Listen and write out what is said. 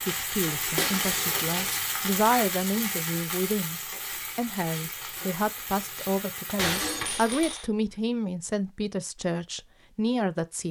Philip in particular desired an interview with him, and Harry, who had passed over to Calais, agreed to meet him in St. Peter's Church, near that city.